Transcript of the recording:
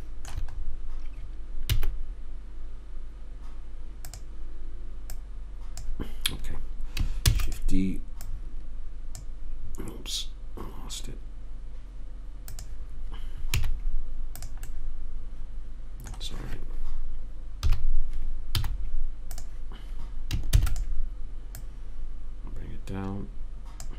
Okay, Shift D. Oops, I lost it. That's all right. Bring it down.